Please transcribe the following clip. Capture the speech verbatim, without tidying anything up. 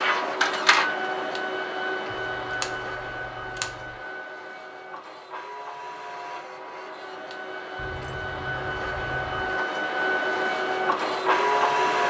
(no speech)